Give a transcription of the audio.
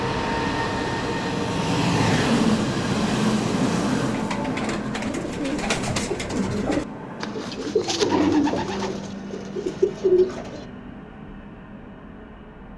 (no speech)